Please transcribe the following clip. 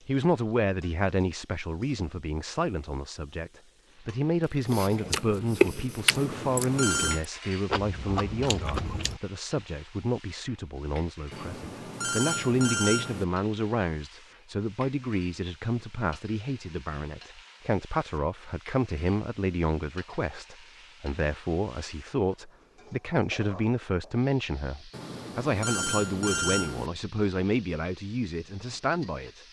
He was not aware that he had any special reason for being silent on the subject, but he made up his mind that the Burtons were people so far removed in their sphere of life from Lady Ongar that the subject would not be suitable in Onslow Crescent. The natural indignation of the man was aroused, so that by degrees it had come to pass that he hated the baronet. Count Pateroff had come to him at Lady Ongar's request, and therefore, as he thought, the Count should have been the first to mention her. As I haven't applied the word to anyone, I suppose I may be allowed to use it and to stand by it,